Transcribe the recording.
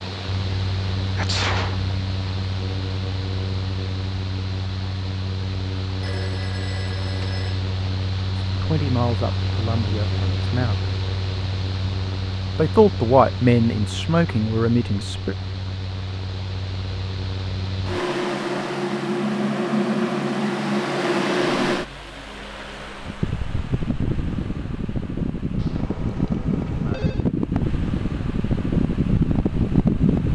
"20 miles up to Columbia and its mouth." They thought the white men in smoking were emitting spirit.